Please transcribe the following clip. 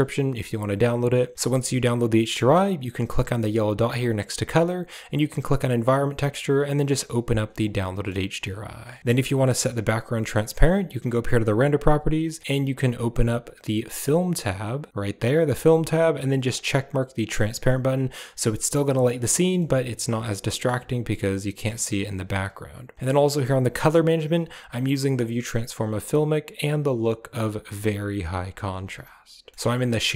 description if you want to download it. So once you download the H2i, you can click on the yellow dot here next to color, and you can click on environment texture and then just open up the downloaded H2i. Then if you want to set the background transparent, you can go up here to the render properties and you can open up the film tab right there, the film tab, and then just check mark the transparent button. So it's still going to light the scene, but it's not as distracting because you can't see it in the background. And then also here on the color management, I'm using the view transform of Filmic and the look of very high contrast. So I'm in the